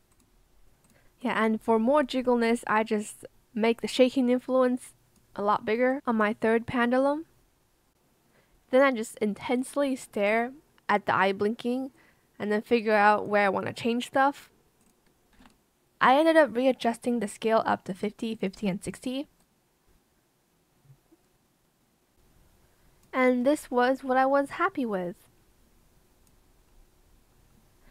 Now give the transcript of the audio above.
Yeah, and for more jiggleness, I just make the shaking influence a lot bigger on my third pendulum. Then I just intensely stare at the eye blinking and then figure out where I want to change stuff. I ended up readjusting the scale up to 50, 50, and 60. And this was what I was happy with.